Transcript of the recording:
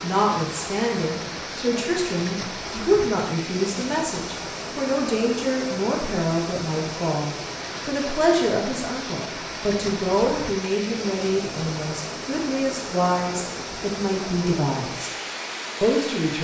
Notwithstanding, Sir Tristram would not refuse the message, for no danger nor peril that might fall, for the pleasure of his uncle, but to go he made him ready in the most goodliest wise that might be devised.